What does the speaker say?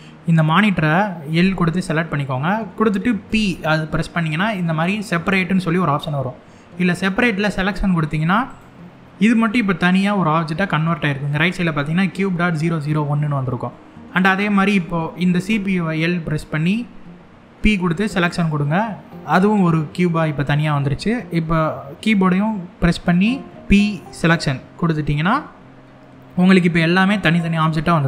இந்த மானிட்டரை எல் கொடுத்து செலக்ட் பண்ணிக்கோங்க. கொடுத்துட்டு பி அது ப்ரெஸ் பண்ணிங்கன்னா இந்த மாதிரி செப்பரேட்டுன்னு சொல்லி ஒரு ஆப்ஷன் வரும். இல்லை செப்பரேட்டில் செலெக்ஷன் கொடுத்திங்கன்னா இது மட்டும் இப்போ தனியாக ஒரு ஆப்ஜெக்டாக கன்வெர்ட் ஆகிருக்குங்க. ரைட் சைடில் பார்த்தீங்கன்னா cube.001ன்னு வந்திருக்கும். அண்ட் அதே மாதிரி இப்போது இந்த CPU எல் ப்ரெஸ் பண்ணி பி கொடுத்து செலெக்ஷன் கொடுங்க. அதுவும் ஒரு க்யூபாக இப்போ தனியாக வந்துருச்சு. இப்போ கீபோர்டையும் ப்ரெஸ் பண்ணி பி செலெக்ஷன் கொடுத்துட்டிங்கன்னா உங்களுக்கு இப்போ எல்லாமே தனித்தனி ஆப்ஜெக்டாக வந்துடும்.